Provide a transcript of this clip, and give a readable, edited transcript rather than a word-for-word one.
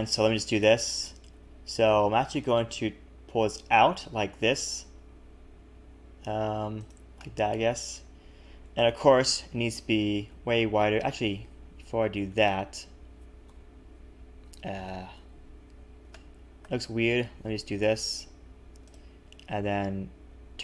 So let me just do this. So I'm actually going to pull this out like this, like that, I guess. And of course, it needs to be way wider. Actually, before I do that, looks weird. Let me just do this, and then